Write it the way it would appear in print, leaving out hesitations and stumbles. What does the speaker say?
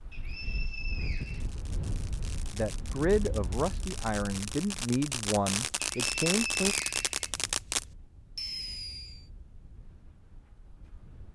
That grid of rusty iron didn't need one. It came from...